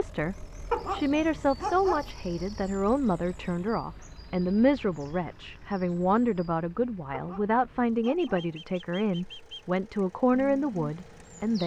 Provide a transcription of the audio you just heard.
sister, she made herself so much hated that her own mother turned her off, and the miserable wretch, having wandered about a good while without finding anybody to take her in, went to a corner in the wood, and